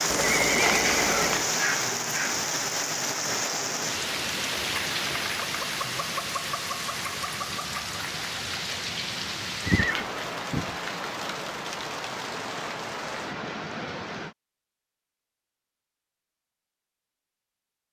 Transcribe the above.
(no speech)